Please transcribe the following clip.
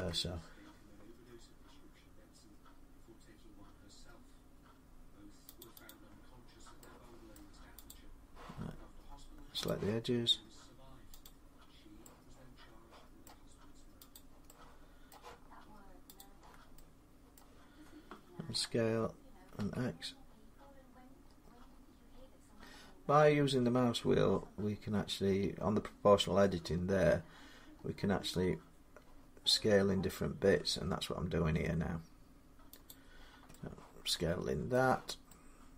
So. Select the edges. And scale and X. By using the mouse wheel, we can actually, on the proportional editing there, we can actually scale in different bits, and that's what I'm doing here now. So, scaling that,